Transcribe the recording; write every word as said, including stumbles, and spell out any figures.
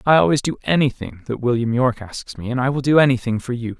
I always do anything that William York asks me, and I will do anything for you.